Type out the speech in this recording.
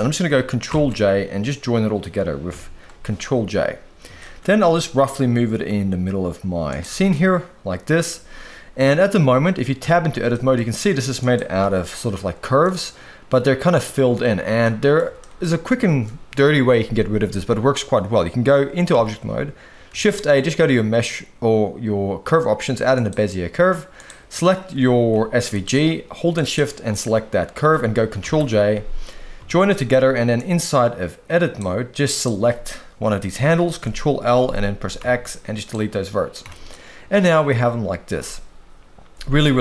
I'm just going to go Control-J and just join it all together with Control-J. Then I'll just roughly move it in the middle of my scene here, like this. And at the moment, if you tab into edit mode, you can see this is made out of sort of like curves, but they're kind of filled in. And there is a quick and dirty way you can get rid of this, but it works quite well. You can go into object mode, Shift A, just go to your mesh or your curve options, add in the Bezier curve, select your SVG, hold in Shift and select that curve and go Control-J, join it together, and then inside of edit mode, just select one of these handles, Control-L, and then press X and just delete those verts. And now we have them like this. Really